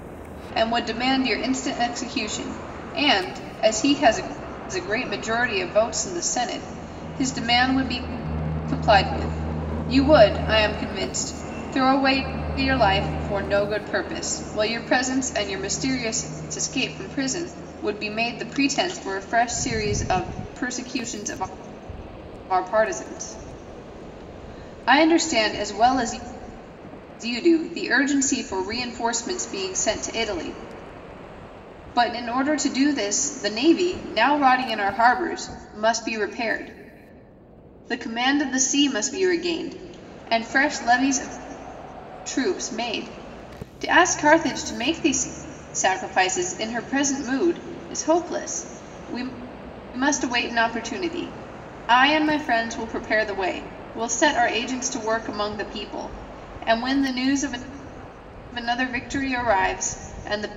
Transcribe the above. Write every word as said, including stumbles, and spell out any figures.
and would demand your instant execution, and, as he has a, has a great majority of votes in the Senate, his demand would be complied with. You would, I am convinced, throw away your life for no good purpose, while your presence and your mysterious escape from prison would be made the pretense for a fresh series of persecutions of our partisans. I understand as well as you do the urgency for reinforcements being sent to Italy. But in order to do this, the Navy, now rotting in our harbors, must be repaired. The command of the sea must be regained, and fresh levies of troops made. To ask Carthage to make these sacrifices in her present mood is hopeless. We must await an opportunity. I and my friends will prepare the way. We'll set our agents to work among the people, and when the news of another victory arrives, and the